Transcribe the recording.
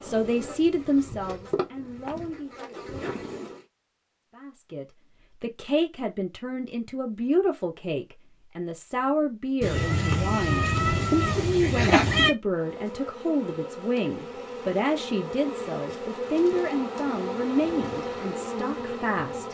So they seated themselves, and lo and behold, basket, the cake had been turned into a beautiful cake, and the sour beer into wine. Instantly went up to the bird and took hold of its wing. But as she did so, the finger and thumb remained and stuck fast.